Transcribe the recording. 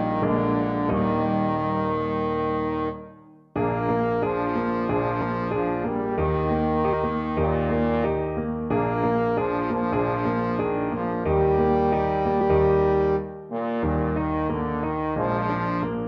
(no speech)